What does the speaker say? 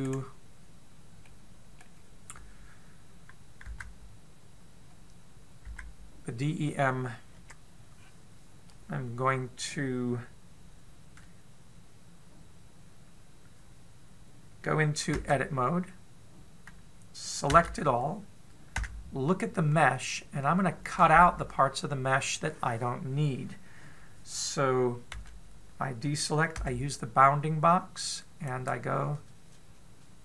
the DEM. I'm going to go into edit mode, select it all, look at the mesh, and I'm going to cut out the parts of the mesh that I don't need. So I deselect, I use the bounding box, and I go